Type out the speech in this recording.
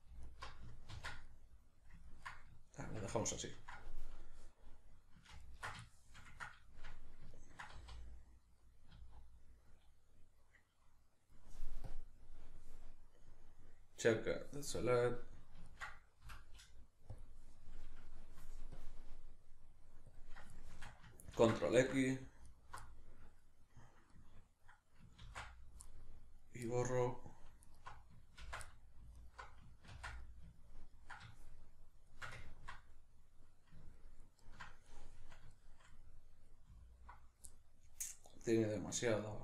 Lo dejamos así. Check the select. Control X. Y borro. Tiene demasiado.